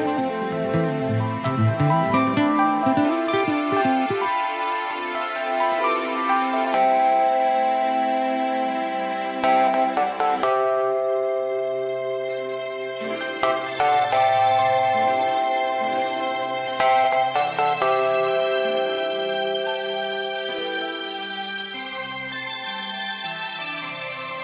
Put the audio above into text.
(no speech)